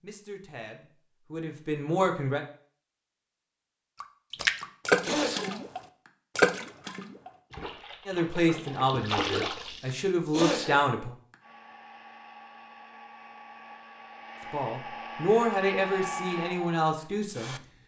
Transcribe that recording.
Mr. Tebb would have been more other place than Abenhuber. I should have looked down upon the ball, nor had I ever seen anyone else do so.